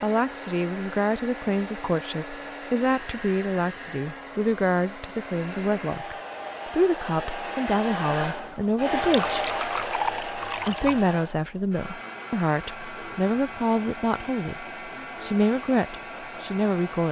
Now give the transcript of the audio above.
A laxity with regard to the claims of courtship is apt to breed a laxity with regard to the claims of wedlock. Through the copse and down the hollow and over the bridge, and 3 meadows after the mill. Her heart never recalls it not wholly. She may regret, she never recoils.